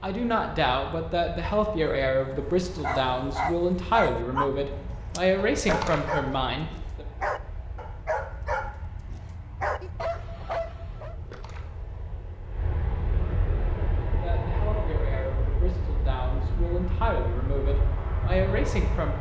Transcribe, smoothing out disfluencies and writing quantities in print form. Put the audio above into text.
I do not doubt but that the healthier air of the Bristol Downs will entirely remove it by erasing from her mind